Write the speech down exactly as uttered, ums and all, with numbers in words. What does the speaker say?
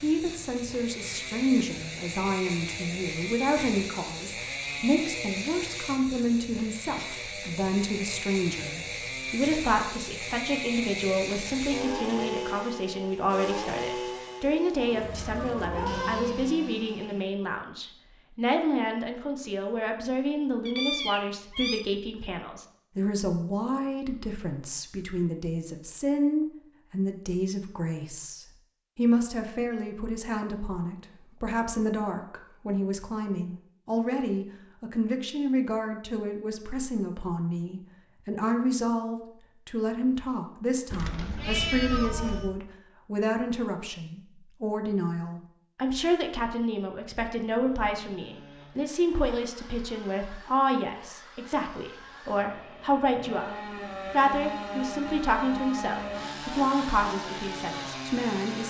He that censures a stranger, as I am to you, without any cause, makes a worse compliment to himself than to the stranger. You would have thought this eccentric individual was simply continuing the conversation we'd already started. During the day of December eleventh, I was busy reading in the main lounge. Ned Land and Conseil were observing the luminous waters through the gaping panels. There is a wide difference between the days of sin and the days of grace. He must have fairly put his hand upon it, perhaps in the dark, when he was climbing. Already a conviction in regard to it was pressing upon me, and I resolved to let him talk, this time, as freely as he would, without interruption or denial. I'm sure that Captain Nemo expected no replies from me, and it seemed pointless to pitch in with, "Ah, yes, exactly," or "How right you are." Rather, he was simply talking to himself, with long pauses between sentences. Man is